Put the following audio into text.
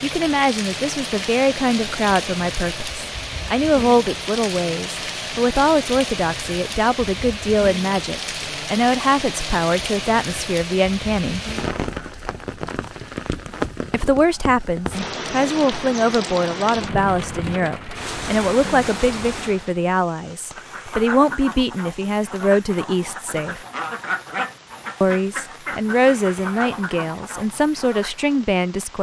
You can imagine that this was the very kind of crowd for my purpose. I knew of old its little ways, but with all its orthodoxy it dabbled a good deal in magic, and owed half its power to its atmosphere of the uncanny. If the worst happens, Kaiser will fling overboard a lot of ballast in Europe, and it will look like a big victory for the Allies, but he won't be beaten if he has the road to the east safe. Stories, and roses and nightingales, and some sort of string band discord.